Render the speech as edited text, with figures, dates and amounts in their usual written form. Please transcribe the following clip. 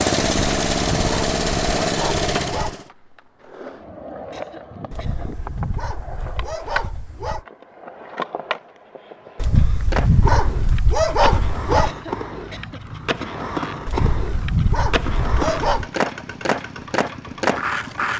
(no speech)